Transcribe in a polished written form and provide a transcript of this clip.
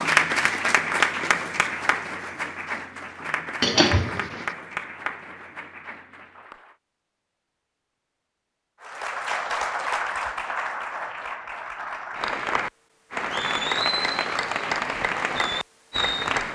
(no speech)